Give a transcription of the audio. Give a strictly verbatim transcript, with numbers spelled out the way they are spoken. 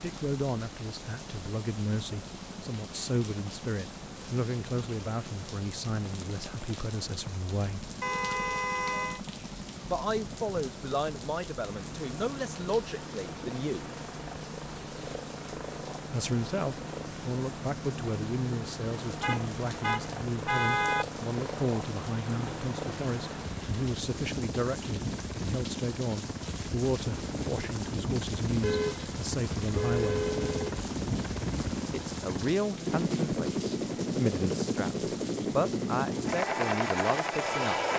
Dick rode on after his fat of rugged Mercy, somewhat sobered in spirit, and looking closely about him for any sign of his less happy predecessor in the way. But I followed the line of my development too, no less logically than you. As for himself, one looked backward to where the windmill sails were turning black against the blue heaven, one looked forward to the high ground of coastal forest, and he was sufficiently directed that he held straight on, the water washing to his horse's knees as safe as on the highway. It's a real handsome place, admitted Missus Strap, but I expect it'll need a lot of fixing up.